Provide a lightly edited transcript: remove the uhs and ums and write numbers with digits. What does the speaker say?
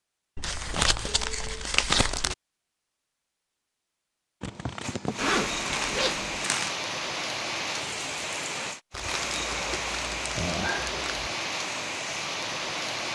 (no speech)